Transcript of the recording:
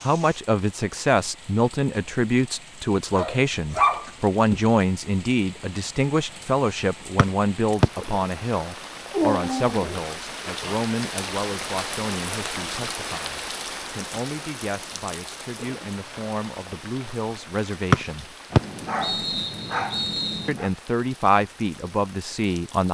How much of its success Milton attributes to its location, for one joins indeed a distinguished fellowship when one builds upon a hill, or on several hills, as Roman as well as Bostonian history testifies, can only be guessed by its tribute in the form of the Blue Hills Reservation. 135 feet above the sea on the